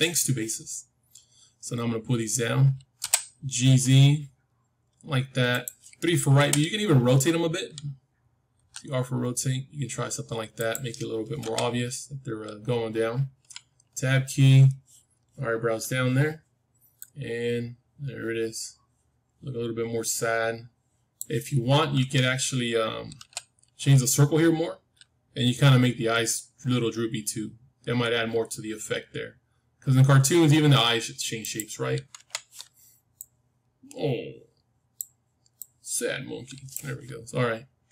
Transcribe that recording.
thanks to basis. So now I'm going to pull these down. GZ, like that. 3 for right view. You can even rotate them a bit. The R for rotate. You can try something like that. Make it a little bit more obvious that they're going down. Tab key. Eyebrows down there. And there it is. Look a little bit more sad. If you want, you can actually change the circle here more. And you kind of make the eyes a little droopy too. That might add more to the effect there. Because in cartoons, even the eyes should change shapes, right? Oh. Sad monkey. There we go. All right.